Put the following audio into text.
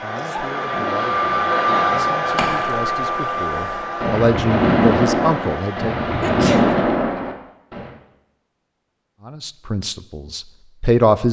Hi there, Bloodworm. Listening to me dressed as before, alleging that his uncle had taken honest principles, paid off his